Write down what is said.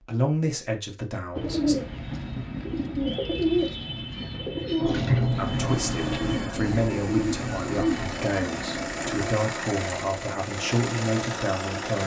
Along this edge of the downs, twisted through many a winter by the upland gales, to a dark corner after having shortly noted down the enclosure.